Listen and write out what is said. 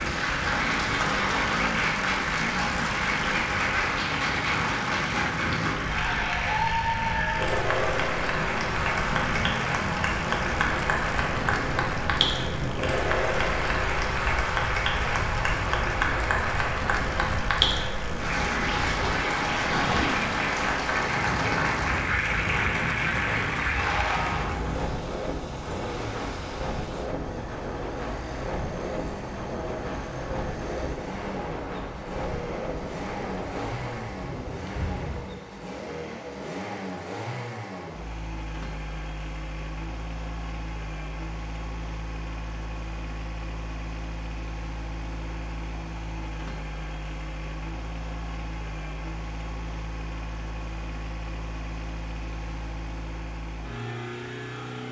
(no speech)